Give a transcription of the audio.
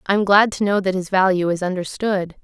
I'm glad to know that his value is understood.